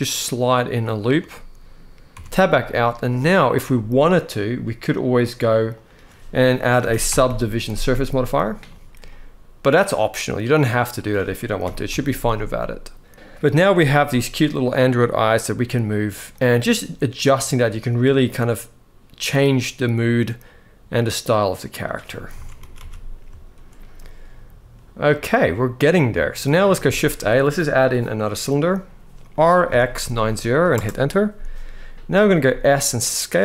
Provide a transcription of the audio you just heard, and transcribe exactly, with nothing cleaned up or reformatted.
just slide in a loop, tab back out, and now if we wanted to, we could always go and add a subdivision surface modifier. But that's optional. You don't have to do that if you don't want to. It should be fine without it. But now we have these cute little Android eyes that we can move, and just adjusting that, you can really kind of change the mood and the style of the character. Okay, we're getting there. So now let's go Shift A. Let's just add in another cylinder, R X ninety, and hit enter. Now we're going to go S and scale